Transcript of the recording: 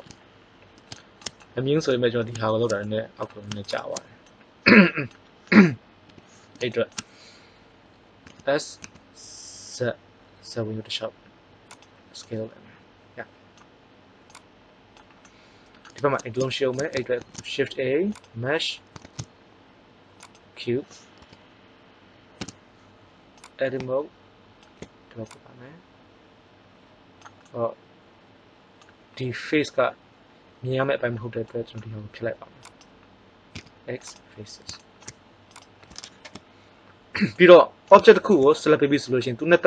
အမြင့်ဆိုရင်ပဲကျွန်တော်ဒီဟာကိုလောက်တာနဲ့အောက်ကိုနည်းကြာသွားတယ်အဲ့အတွက် S Zဝင်ရတဲ့ shop scale ရဒီဘက်မှာ include ရှုံးမယ်အဲ့အတွက် shift A mesh cube edit mode ဒီဘက်ပါမယ်ဒီ face ကမြင်ရမယ့်အပိုင်းမဟုတ်တဲ့အတွက်ကျွန်တော်ဒီဟာကိုဖြတ်လိုက်ပါမယ် X faces ပြီးတော့ object တစ်ခုကို select ပေးပြီးဆိုလို့ရှိရင်သူနဲ့